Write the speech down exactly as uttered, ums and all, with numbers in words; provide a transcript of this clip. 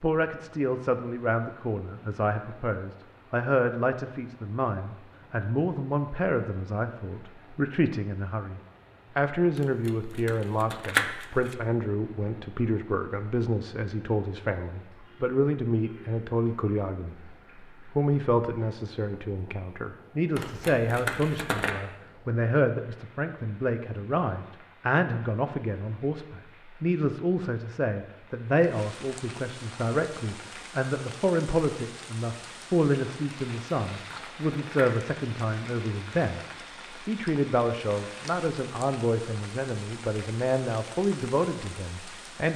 Before I could steal suddenly round the corner, as I had proposed, I heard lighter feet than mine, and more than one pair of them, as I thought, retreating in a hurry. After his interview with Pierre in Moscow, Prince Andrew went to Petersburg on business, as he told his family, but really to meet Anatoly Kuryagin, whom he felt it necessary to encounter. Needless to say how astonished they were when they heard that Mister Franklin Blake had arrived, and had gone off again on horseback. Needless also to say that they asked awkward questions directly, and that the foreign politics and the falling asleep in the sun wouldn't serve a second time over with them. He treated Balashov not as an envoy from his enemy, but as a man now fully devoted to him,